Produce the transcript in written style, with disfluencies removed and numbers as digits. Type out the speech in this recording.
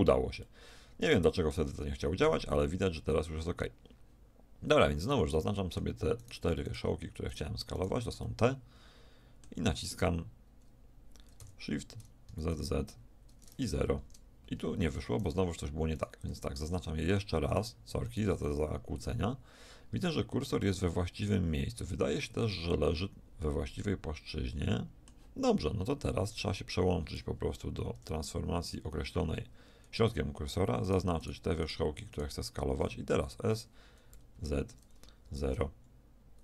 udało się. Nie wiem, dlaczego wtedy to nie chciało działać, ale widać, że teraz już jest ok. Dobra, więc znowuż zaznaczam sobie te 4 wierzchołki, które chciałem skalować, to są te. I naciskam Shift, ZZ i 0. I tu nie wyszło, bo znowuż coś było nie tak. Więc tak, zaznaczam je jeszcze raz, sorki za te zakłócenia. Widzę, że kursor jest we właściwym miejscu. Wydaje się też, że leży we właściwej płaszczyźnie. Dobrze, no to teraz trzeba się przełączyć po prostu do transformacji określonej środkiem kursora, zaznaczyć te wierzchołki, które chcę skalować i teraz S, Z, 0